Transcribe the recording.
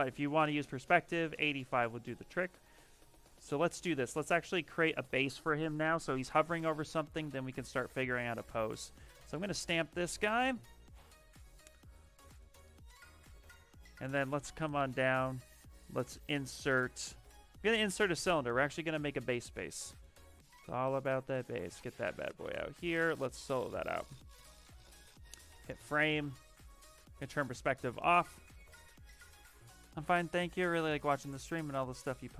If you want to use perspective, 85 would do the trick. So let's do this. Let's actually create a base for him now. So he's hovering over something, then we can start figuring out a pose. So I'm going to stamp this guy. And then let's come on down. Let's insert. We're going to insert a cylinder. We're actually going to make a base space. It's all about that base. Get that bad boy out here. Let's solo that out. Hit frame. Gonna turn perspective off. I'm fine, thank you. I really like watching the stream and all the stuff you post.